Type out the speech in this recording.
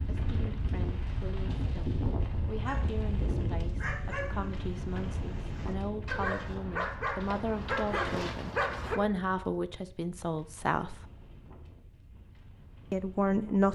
esteemed friend William Stone. We have here in this place, at Comegys Munsey's, an old college woman, the mother of 12 children, one half of which has been sold south. He had worn nothing